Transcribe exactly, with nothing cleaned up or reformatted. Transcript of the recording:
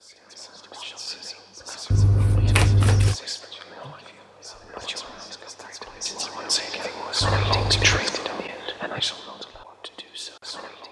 Waiting to treat it in the end, and I shall not allow him to do so.